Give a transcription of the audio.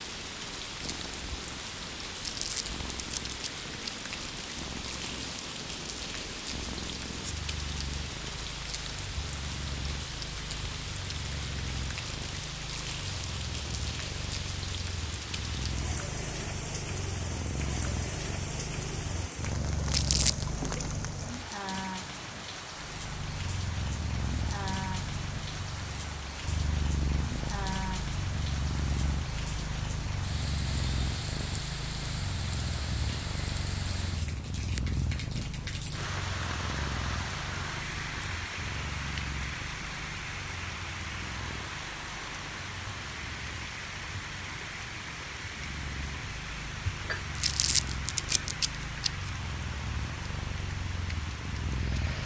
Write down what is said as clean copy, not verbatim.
uh, uh, uh,